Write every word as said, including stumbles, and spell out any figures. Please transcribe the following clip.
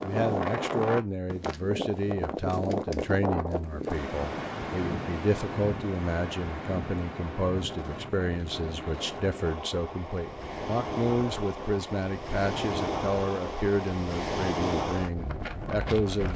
We had an extraordinary diversity of talent and training in our people. It would be difficult to imagine a company composed of experiences which differed so completely. Mock moons with prismatic patches of color appeared in the radiant ring. Echoes of